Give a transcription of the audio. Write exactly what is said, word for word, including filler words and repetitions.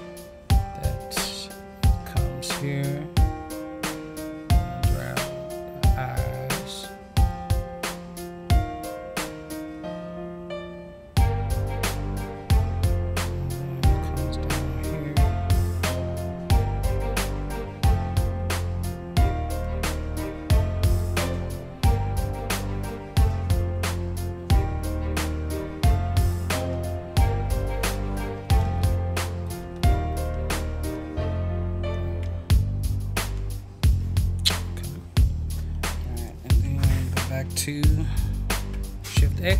that comes here around the eyes. And it comes down here. To Shift X.